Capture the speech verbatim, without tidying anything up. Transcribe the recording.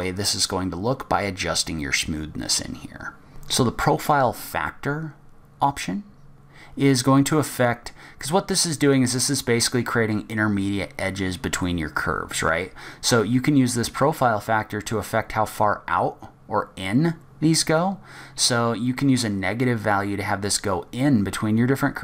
way this is going to look by adjusting your smoothness in here. So the profile factor option is going to affect, because what this is doing is this is basically creating intermediate edges between your curves, right? So you can use this profile factor to affect how far out or in these go. So you can use a negative value to have this go in between your different curves.